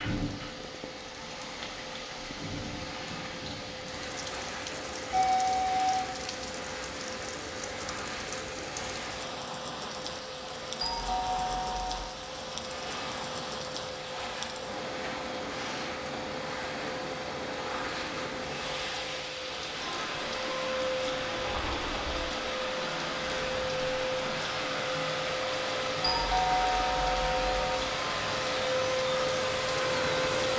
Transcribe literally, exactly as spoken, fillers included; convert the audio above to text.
(no speech)